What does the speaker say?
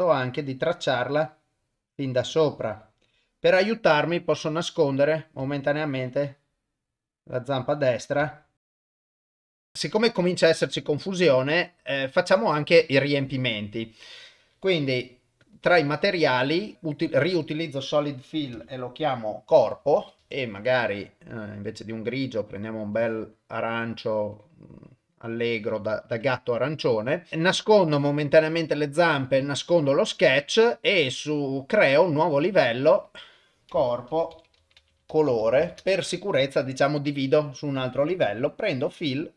anche di tracciarla fin da sopra. Per aiutarmi posso nascondere momentaneamente la zampa destra. Siccome comincia a esserci confusione, facciamo anche i riempimenti. Quindi tra i materiali riutilizzo solid fill e lo chiamo corpo, e magari invece di un grigio prendiamo un bel arancio allegro da gatto arancione. Nascondo momentaneamente le zampe, nascondo lo sketch e creo un nuovo livello, corpo, colore. Per sicurezza, diciamo, divido su un altro livello, prendo fill